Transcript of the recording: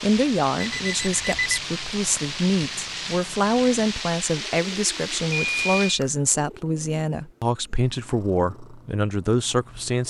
In their yard, which was kept scrupulously neat, were flowers and plants of every description which flourishes in South Louisiana. Hawks painted for war, and under those circumstances